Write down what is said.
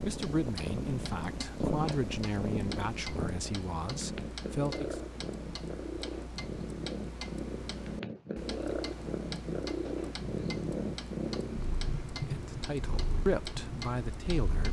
Mr. Bridmain, in fact, quadragenarian bachelor as he was, felt entitled, gripped by the tailor